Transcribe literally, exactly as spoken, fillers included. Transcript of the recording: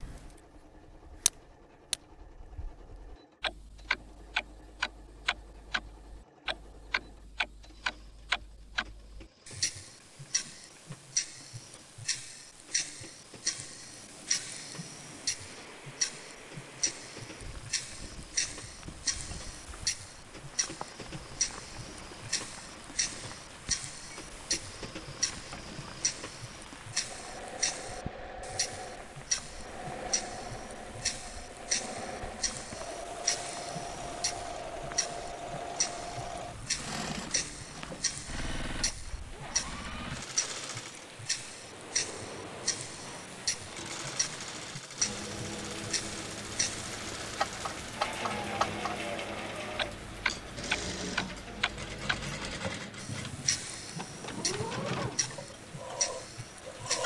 (no speech)